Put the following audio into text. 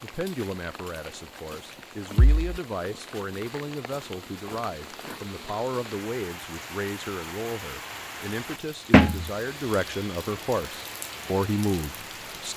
The pendulum apparatus, of course, is really a device for enabling the vessel to derive, from the power of the waves which raise her and roll her, an impetus in the desired direction of her course, or he moved.